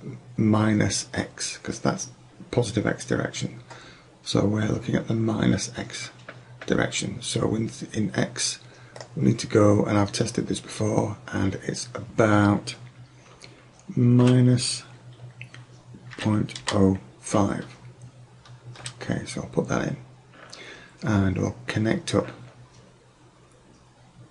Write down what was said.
minus x, because that's positive x direction. So we're looking at the minus x direction. So in x, we need to go, and I've tested this before, and it's about minus 0.05. Okay, so I'll put that in, and we'll connect up